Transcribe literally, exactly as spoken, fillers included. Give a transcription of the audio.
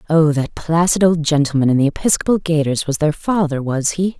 Oh, that placid old gentleman in the Episcopal gaiters was their father, was he?